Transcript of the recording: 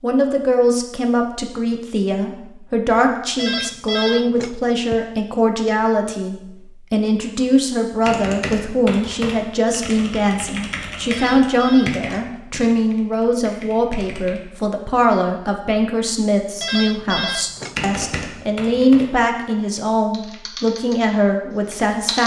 One of the girls came up to greet Thea, her dark cheeks glowing with pleasure and cordiality, and introduced her brother with whom she had just been dancing. She found Johnny there, trimming rows of wallpaper for the parlor of Banker Smith's new house, and leaned back in his own, looking at her with satisfaction.